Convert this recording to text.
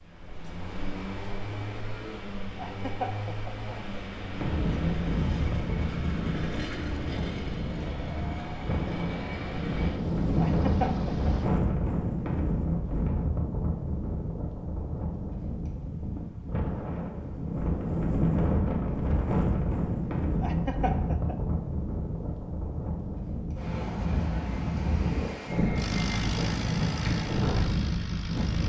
(no speech)